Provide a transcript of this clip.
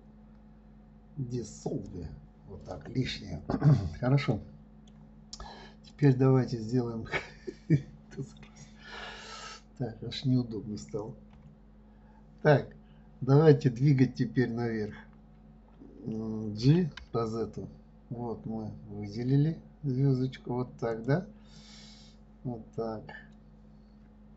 Dissolve. Вот так, лишнее. Хорошо. Теперь давайте сделаем... Так, аж неудобно стало. Так, давайте двигать теперь наверх. G по Z. Вот мы выделили звездочку. Вот так, да? Вот так.